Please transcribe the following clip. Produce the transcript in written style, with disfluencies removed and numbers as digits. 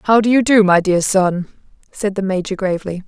"How do you do, my dear son?" said the Major gravely.